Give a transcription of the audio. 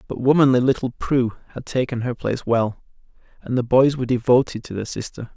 But womanly little Prue had taken her place well, and the boys were devoted to their sister.